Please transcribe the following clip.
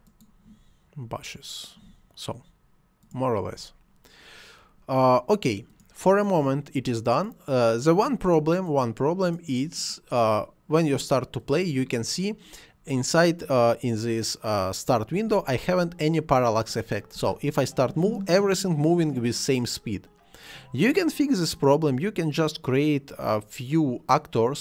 bushes. So, more or less. Okay, for a moment it is done. The one problem is when you start to play, you can see inside in this start window I haven't any parallax effect. So if I start move, everything moving with same speed. You can fix this problem. You can just create a few actors